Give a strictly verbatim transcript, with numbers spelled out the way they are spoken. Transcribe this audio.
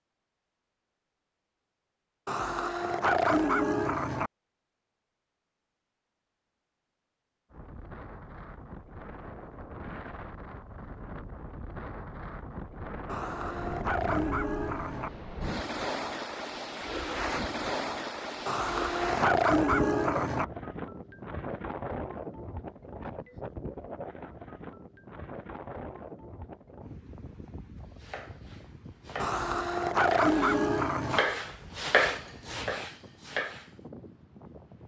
(no speech)